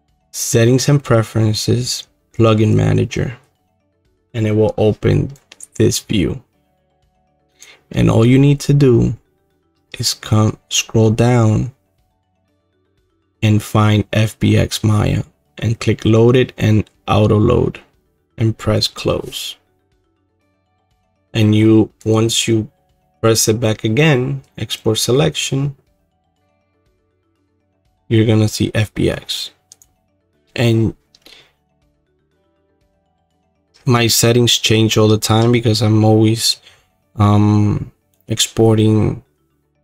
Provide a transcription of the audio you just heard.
Settings and preferences, plugin manager, and it will open this view. And all you need to do is scroll down and find FBX Maya and click load it and auto load and press close. And once you press it back again, export selection, you're gonna see FBX. And my settings change all the time because I'm always exporting